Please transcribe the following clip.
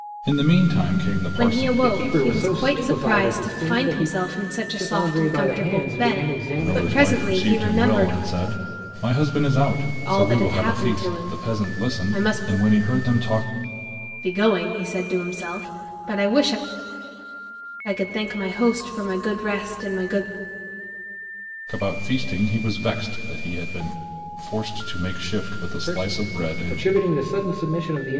In the meantime came the parson. When he awoke, he was quite surprised to find himself in such a soft and comfortable bed, but presently he remembered and said, "My husband is out, so we will have a feast." The peasant listened, and when he heard them talk, "Be going," he said to himself, "but I wish I could thank my host for my good rest and my good—" About feasting, he was vexed that he had been forced to make shift with a slice of bread, and attributing the sudden submission of the